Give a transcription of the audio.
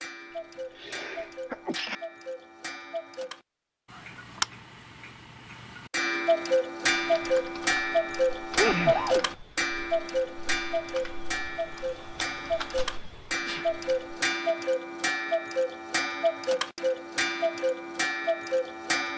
(no speech)